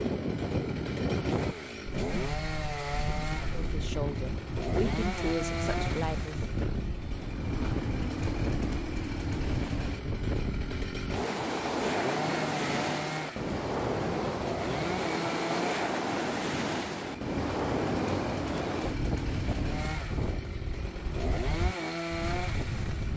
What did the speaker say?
on his shoulder, weeping tears of such gladness.